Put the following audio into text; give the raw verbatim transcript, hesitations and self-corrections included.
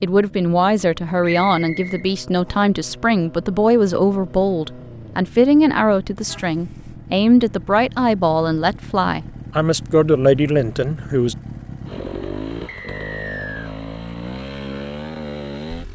It would have been wiser to hurry on and give the beast no time to spring, but the boy was overbold, and fitting an arrow to the string, aimed at the bright eyeball and let fly. I must go to Lady Linton, who is...